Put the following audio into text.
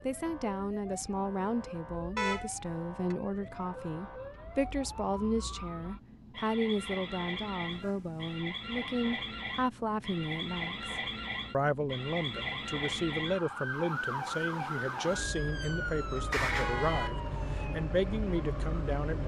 They sat down at a small round table near the stove and ordered coffee. Victor sprawled in his chair, patting his little brown dog, Bobo, and looking half-laughingly at Max. Arrival in London to receive a letter from Linton saying he had just seen in the papers that I had arrived, and begging me to come down at